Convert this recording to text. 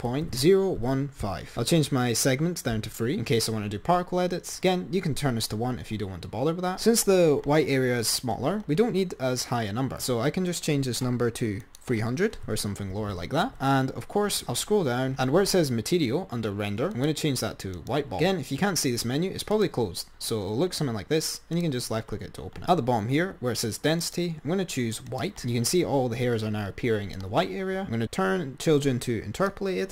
0.015. I'll change my segments down to 3 in case I want to do particle edits. Again, you can turn this to 1 if you don't want to bother with that. Since the white area is smaller, we don't need as high a number. So I can just change this number to 300 or something lower like that. And of course, I'll scroll down, and where it says material under render, I'm going to change that to white ball. Again, if you can't see this menu, it's probably closed. So it'll look something like this, and you can just left click it to open it. At the bottom here, where it says density, I'm going to choose white. You can see all the hairs are now appearing in the white area. I'm going to turn children to interpolated,